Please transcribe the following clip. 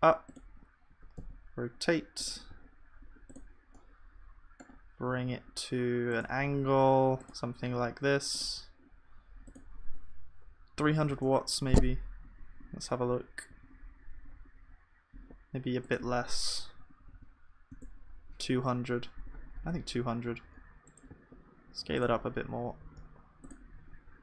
up, rotate, bring it to an angle, something like this. 300 watts maybe. Let's have a look. Maybe a bit less. 200. I think 200. Scale it up a bit more.